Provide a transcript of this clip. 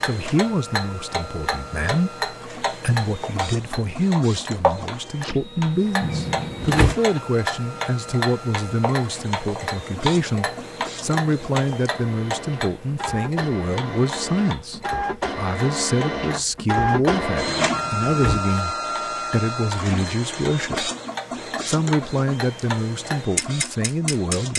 So he was the most important man, and what you did for him was your most important business. To the third question as to what was the most important occupation, some replied that the most important thing in the world was science. Others said it was skill in warfare, and others again that it was religious worship. Some replied that the most important thing in the world